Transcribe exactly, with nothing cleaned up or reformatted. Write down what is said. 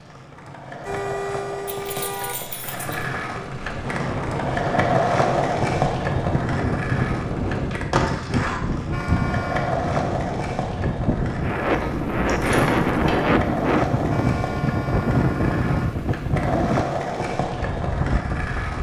(no speech)